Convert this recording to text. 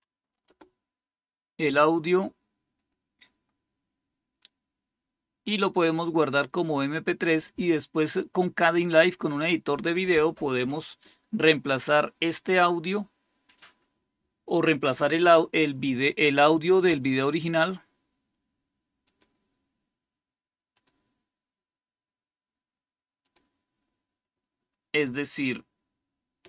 el audio y lo podemos guardar como MP3 y después con Kdenlive, con un editor de video, podemos reemplazar este audio o reemplazar el audio del video original es decir,